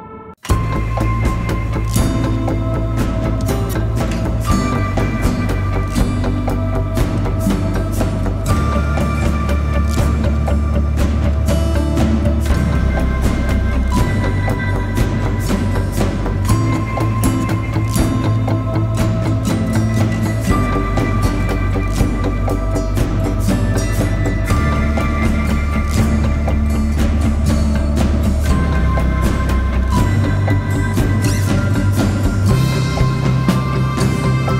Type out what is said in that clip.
(no speech)